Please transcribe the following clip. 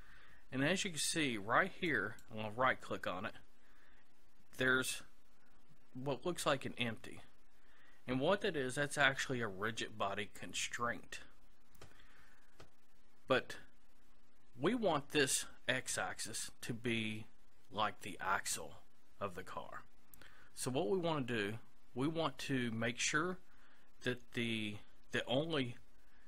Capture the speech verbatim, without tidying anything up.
And as you can see right here, I'm going to right click on it, there's what looks like an empty. And what that is, that's actually a rigid body constraint. But we want this x-axis to be like the axle of the car. So what we want to do, we want to make sure that the the only